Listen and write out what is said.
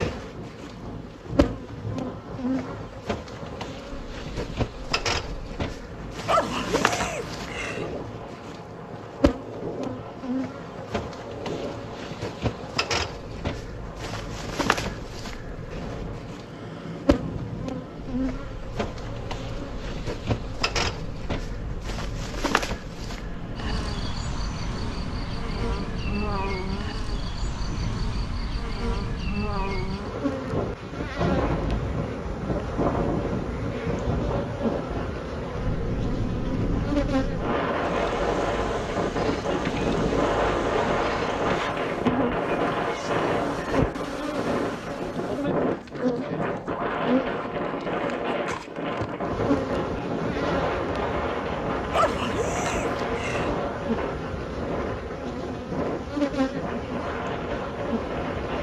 (no speech)